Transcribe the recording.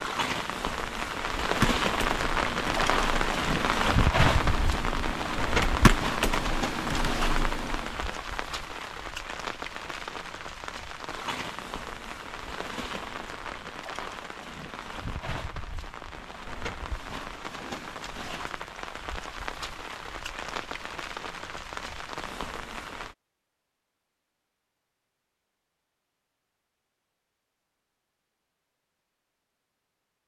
(no speech)